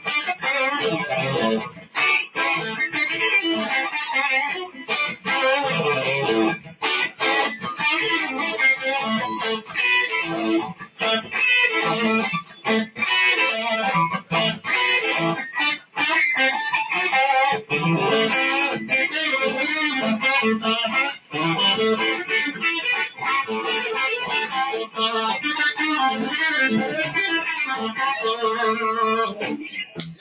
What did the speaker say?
(no speech)